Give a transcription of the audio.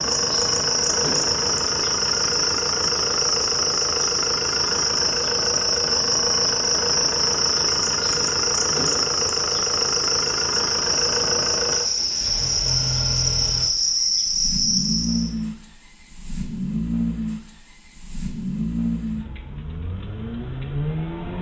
(no speech)